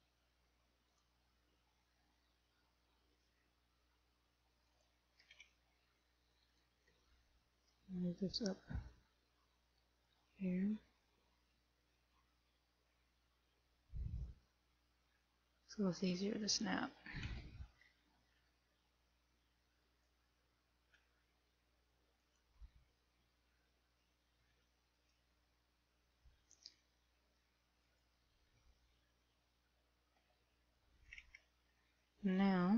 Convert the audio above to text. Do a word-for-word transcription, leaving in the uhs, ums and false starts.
Move this up here. So it's easier to snap. Now